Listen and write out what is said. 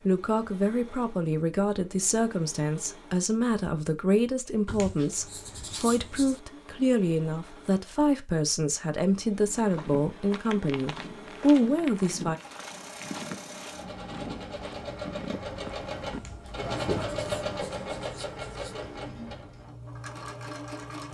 Lecoq very properly regarded this circumstance as a matter of the greatest importance, for it proved clearly enough that 5 persons had emptied the salad bowl in company. Who were these 5?